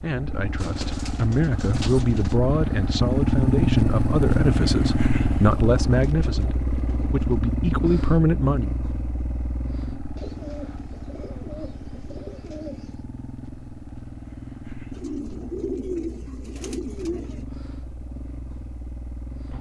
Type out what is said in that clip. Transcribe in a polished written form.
And, I trust, America will be the broad and solid foundation of other edifices, not less magnificent, which will be equally permanent monuments.